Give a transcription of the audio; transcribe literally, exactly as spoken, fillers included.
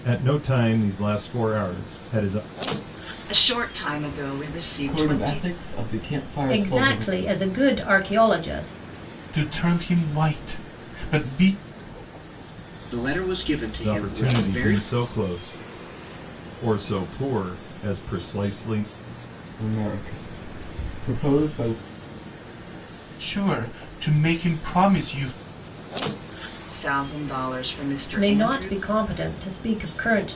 At no time these last four hours had his... A short time ago we received Code of Ethics of the Campfire Club. Exactly, as a good archaeologist. To turn him white, but be... The letter was given to him. The opportunity very... so close, or so poor, as precisely... America. Proposed by... Sure, to make him promise you... Thousand dollars for Mister May Andrew. Not be competent to speak of current